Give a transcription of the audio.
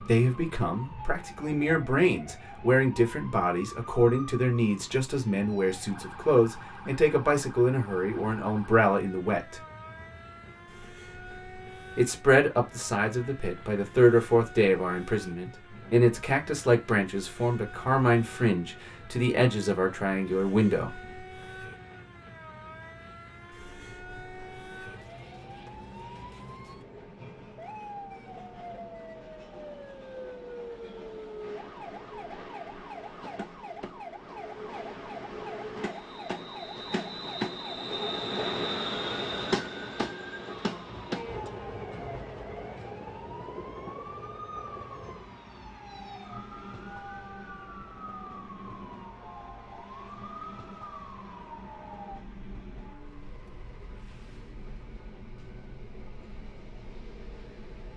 They have become practically mere brains, wearing different bodies according to their needs, just as men wear suits of clothes and take a bicycle in a hurry or an umbrella in the wet. It spread up the sides of the pit by the 3rd or 4th day of our imprisonment, and its cactus-like branches formed a carmine fringe to the edges of our triangular window.